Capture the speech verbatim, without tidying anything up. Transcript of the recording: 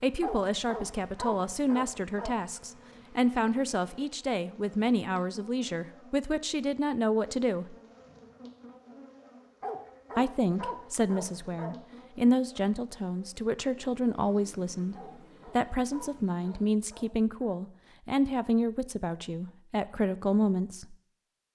A pupil as sharp as Capitola soon mastered her tasks, and found herself each day with many hours of leisure, with which she did not know what to do. "I think," said Missus Ware, in those gentle tones to which her children always listened, "that presence of mind means keeping cool and having your wits about you at critical moments."